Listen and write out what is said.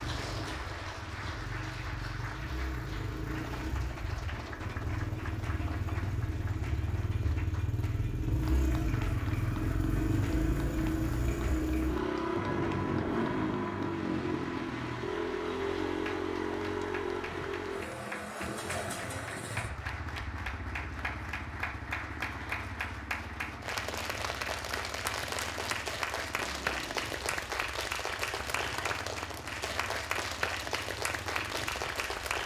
(no speech)